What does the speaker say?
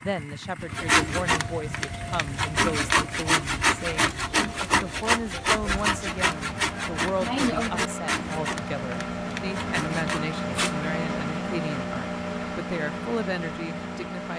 Then the shepherd hears a warning voice which comes and goes like the wind, saying, "If the horn is blown once again, the world will be upset altogether." Faith and imagination of Sumerian and Akkadian art, but they are full of energy, dignified